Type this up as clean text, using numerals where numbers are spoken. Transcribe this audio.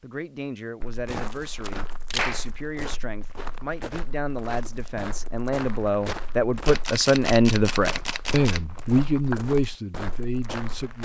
The great danger was that his adversary, with his superior strength, might beat down the lad's defense and land a blow that would put a sudden end to the fray. Man, weakened and wasted with age and sickness.